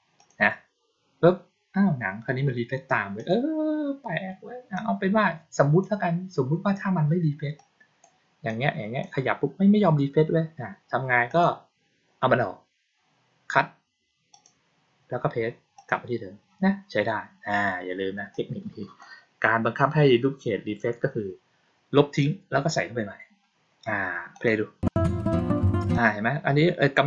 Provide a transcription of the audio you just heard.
นะปุ๊บหนังคันนี้มันรีเฟรชตามเลยแปลกเลยเอาเป็นว่าสมมุติว่าถ้ามันไม่รีเฟรชอย่างเงี้ยขยับปุ๊บไม่ยอมรีเฟรชเว้ยทำงานก็เอามันออกคัดแล้วก็เพสกลับมาที่เดิมนะใช้ได้อย่าลืมนะเทคนิคนี้การบังคับให้รูปเขตรีเฟรชก็คือลบทิ้งแล้วก็ใส่เข้าไปใหม่เพลย์ดูเห็นไหมอันนี้